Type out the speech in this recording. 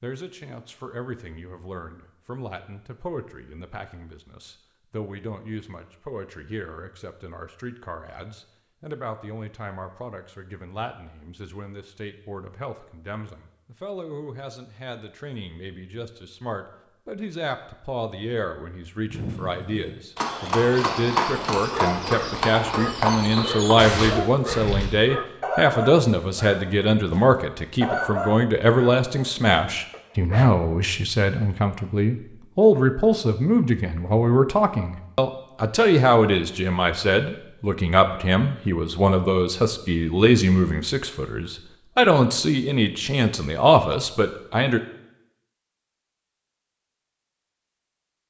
There's a chance for everything you have learned, from Latin to poetry, in the packing business, though we don't use much poetry here except in our streetcar ads, and about the only time our products are given Latin names is when the State Board of Health condemns them. A fellow who hasn't had the training may be just as smart, but he's apt to paw the air when he's reaching for ideas. The Bears did quick work and kept the cash route coming in so lively that one settling day, half a dozen of us had to get under the market to keep it from going to everlasting smash. "You know," she said uncomfortably, "old Repulsive moved again while we were talking." "Well, I'll tell you how it is, Jim," I said, looking up at him. He was one of those husky, lazy-moving 6-footers. "I don't see any chance in the office, but I understand